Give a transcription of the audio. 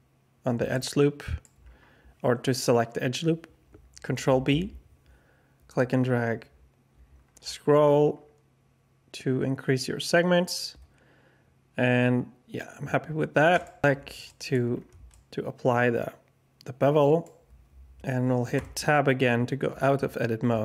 on the edge loop, or to select the edge loop, Control B, click and drag, scroll to increase your segments. And yeah, I'm happy with that. Click to apply the bevel, and we'll hit Tab again to go out of edit mode.